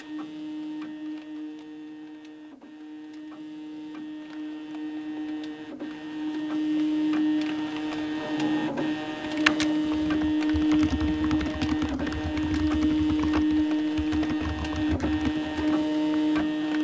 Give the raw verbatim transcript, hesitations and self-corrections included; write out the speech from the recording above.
(no speech)